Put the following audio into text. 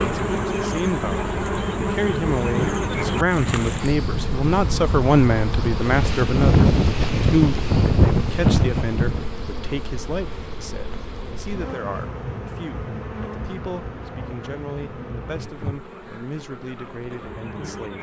With the same bounty they carried him away to surround him with neighbours who will not suffer one man to be the master of another, and who, if they would catch the offender, would take his life, it is said. I see that there are but few, and that the people, speaking generally, and the best of them, are miserably degraded and enslaved.